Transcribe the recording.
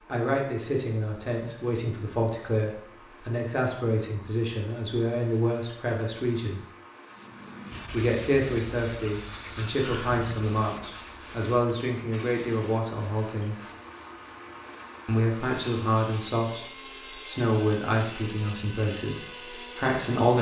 Irately sitting in our tent waiting for the fog to clear, an exasperating position as we are in the worst creviced region. We get fearfully thirsty and chipper pints on the march, as well as drinking a great deal of water on halting. And we have patches of hard and soft snow with ice peeking out in places, cracks in all